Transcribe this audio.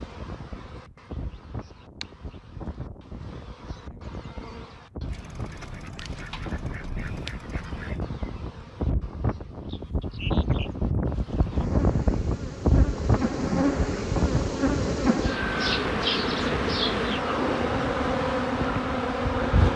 (no speech)